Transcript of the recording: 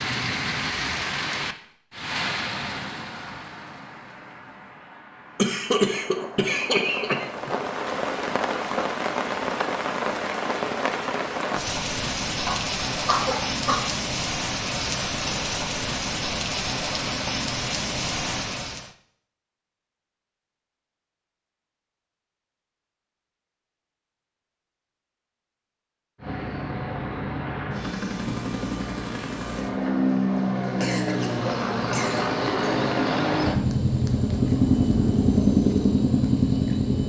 (no speech)